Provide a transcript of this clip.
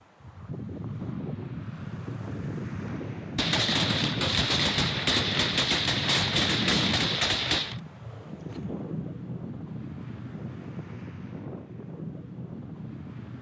(no speech)